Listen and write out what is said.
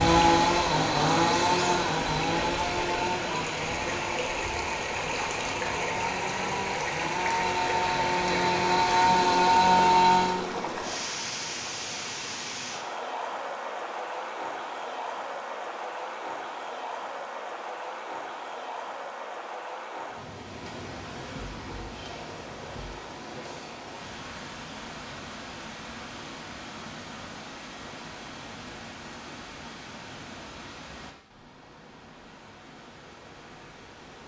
(no speech)